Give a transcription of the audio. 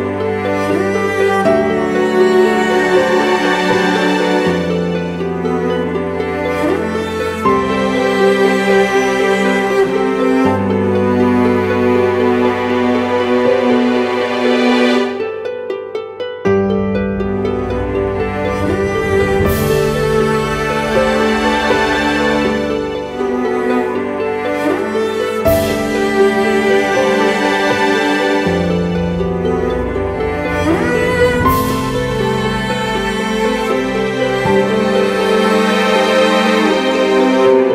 (no speech)